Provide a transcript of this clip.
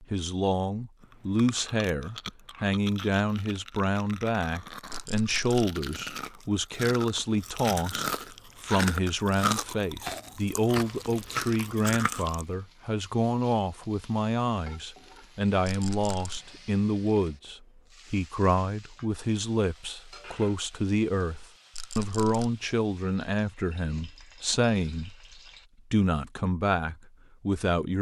his long, loose hair hanging down his brown back and shoulders was carelessly tossed from his round face. The old oak tree grandfather has gone off with my eyes, and I am lost in the woods, he cried with his lips close to the earth. Of her own children after him, saying, "Do not come back without your